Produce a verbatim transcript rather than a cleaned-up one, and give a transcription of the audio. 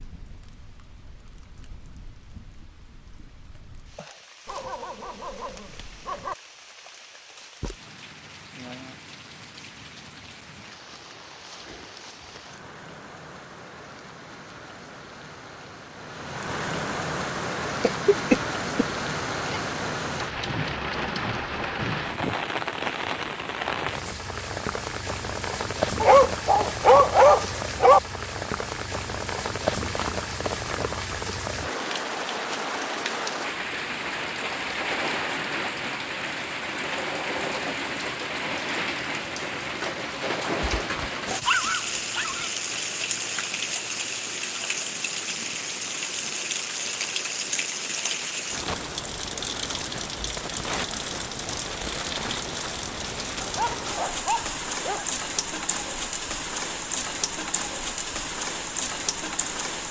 (no speech)